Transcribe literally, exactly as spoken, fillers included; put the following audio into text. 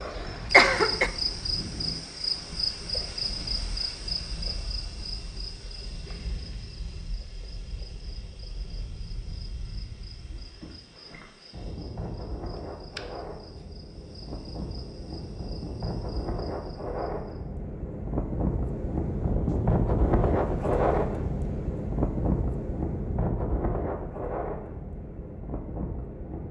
(no speech)